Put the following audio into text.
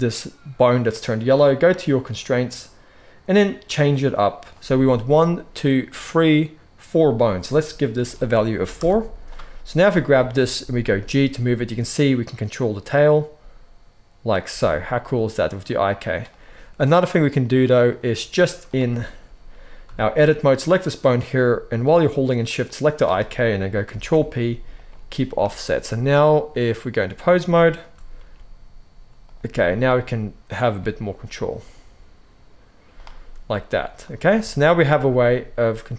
this bone that's turned yellow, go to your constraints and then change it up. So we want 1, 2, 3, 4 bones. So let's give this a value of 4. So now if we grab this and we go G to move it, you can see we can control the tail like so. How cool is that with the IK? Another thing we can do though is just in our edit mode, select this bone here, and while you're holding in shift, select the IK and then go Control P, keep offset. So now if we go into pose mode, okay, now we can have a bit more control like that. Okay, so now we have a way of controlling